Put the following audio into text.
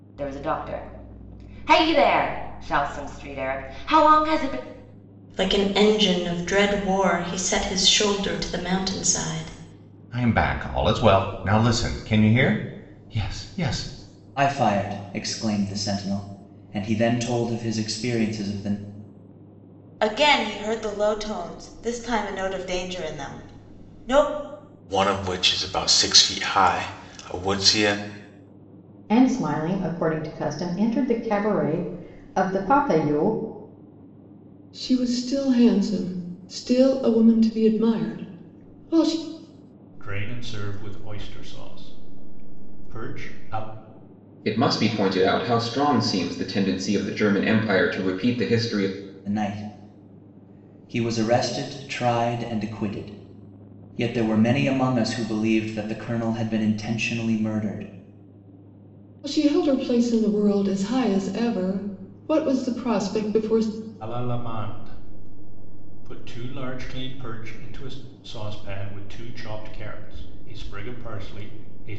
There was a doctor. "Hey there!" shouts some street Arab. "How long has it been?" Like an engine of dread war, he set his shoulder to the mountainside. "I am back. All is well. Now listen. Can you hear?" "Yes, yes." "I fired," exclaimed the sentinel, and he then told of his experiences of the... Again he heard the low tones, this time a note of danger in them. "Nope." One of which is about 6 feet high, a woodsia. And smiling, according to custom, entered the cabaret of the Papayou. She was still handsome, still a woman to be admired. Well, she... Drain and serve with oyster sauce. Perch up. It must be pointed out how strong seems the tendency of the German Empire to repeat the history of the night. He was arrested, tried, and acquitted. Yet there were many among us who believed that the colonel had been intentionally murdered. She held her place in the world as high as ever. What was the prospect before... A la Lamande. Put 2 large clean perch into a saucepan with 2 chopped carrots, a sprig of parsley,